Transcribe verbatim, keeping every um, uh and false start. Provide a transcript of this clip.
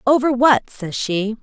Over what? Says she.